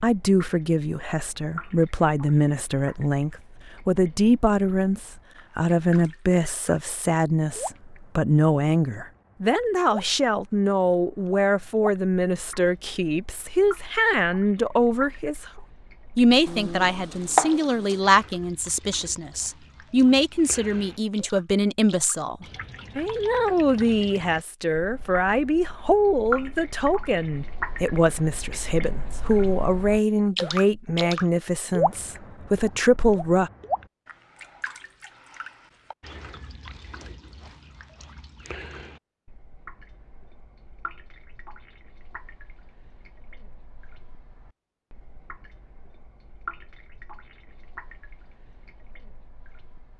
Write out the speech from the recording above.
"I do forgive you, Hester," replied the minister at length, with a deep utterance out of an abyss of sadness, but no anger. "Then thou shalt know wherefore the minister keeps his hand over his heart." You may think that I had been singularly lacking in suspiciousness. You may consider me even to have been an imbecile. "I know thee, Hester, for I behold the token." It was Mistress Hibbins, who, arrayed in great magnificence, with a triple ruff,